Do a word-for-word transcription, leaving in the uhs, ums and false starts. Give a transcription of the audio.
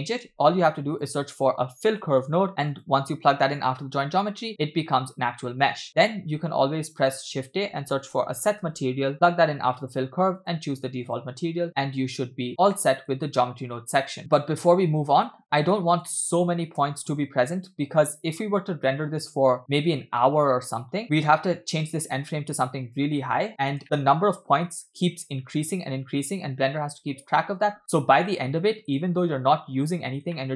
it, all you have to do is search for a fill curve node, and once you plug that in after the joint geometry, it becomes an actual mesh. Then you can always press Shift A and search for a set material, plug that in after the fill curve and choose the default material, and you should be all set with the geometry node section. But before we move on, I don't want so many points to be present, because if we were to render this for maybe an hour or something, we'd have to change this end frame to something really high, and the number of points keeps increasing and increasing, and Blender has to keep track of that. So by the end of it, even though you're not using anything and you're